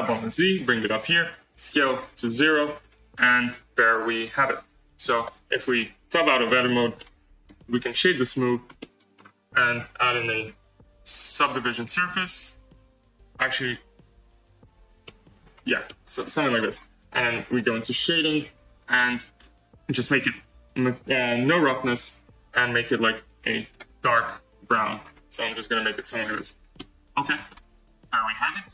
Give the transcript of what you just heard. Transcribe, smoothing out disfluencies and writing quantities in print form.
on the Z, bring it up here, scale to 0, and there we have it. So if we tab out of edit mode, we can shade the smooth and add in a subdivision surface. Actually, yeah, so something like this. And we go into shading and just make it no roughness and make it like a dark brown. So I'm just gonna make it something like this. Okay, there we have it.